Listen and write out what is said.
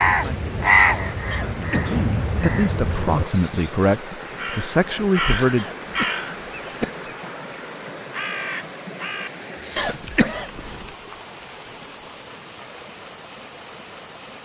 At least approximately correct. The sexually perverted...